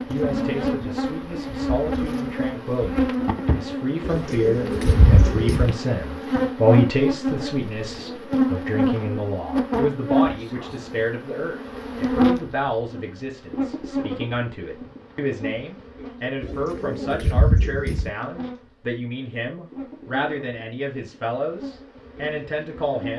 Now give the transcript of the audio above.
U.S. tastes with the sweetness of solitude and tranquility. He is free from fear and free from sin, while he tastes the sweetness of drinking in the law. It was the body which despaired of the earth. It heard the bowels of existence speaking unto it. To his name, and infer from such an arbitrary sound that you mean him rather than any of his fellows, and intend to call him